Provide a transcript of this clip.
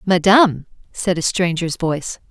"Madame," said a stranger's voice,